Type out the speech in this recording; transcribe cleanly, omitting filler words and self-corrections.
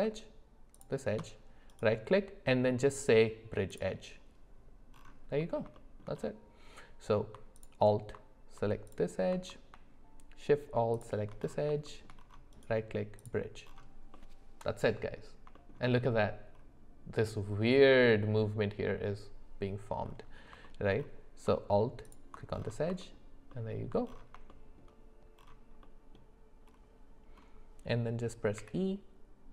edge, this edge, right click, and then just say bridge edge. There you go. That's it. So Alt, select this edge, Shift Alt, select this edge, right click, bridge. That's it, guys. And look at that. This weird movement here is being formed, right? So Alt, click on this edge, and there you go. And then just press E